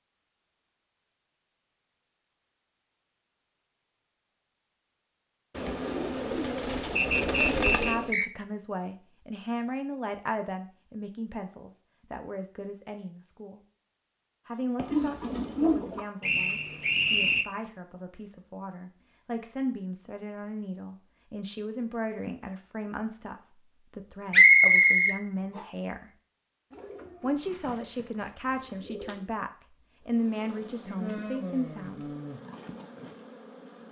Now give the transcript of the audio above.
It happened to come his way, and hammering the lead out of them and making pencils that were as good as any in the school. Having looked about him to see where the damsel was, he espied her above a piece of water, like sunbeams threaded on a needle, and she was embroidering at a frame unstuck, the threads of which were young men's hair. When she saw that she could not catch him she turned back, and the man reached his home safe and sound.